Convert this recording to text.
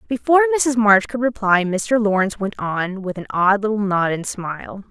Before Mrs. March could reply, Mr. Lawrence went on with an odd little nod and smile.